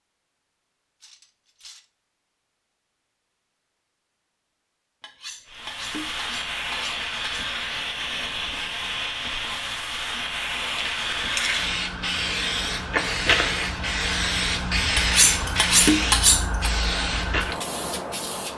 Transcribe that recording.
(no speech)